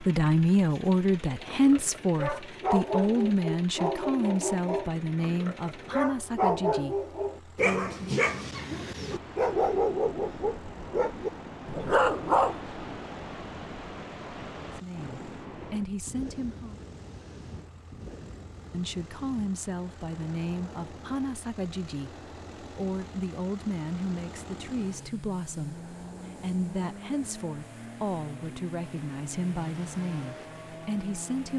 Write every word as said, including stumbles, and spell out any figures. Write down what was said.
The daimyo ordered that henceforth the old man should call himself by the name of Hanasaka Jiji. And he sent him home and should call himself by the name of Hanasaka Jiji, or the old man who makes the trees to blossom, and that henceforth all were to recognize him by this name. And he sent him